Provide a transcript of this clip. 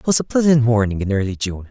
was a pleasant morning in early June.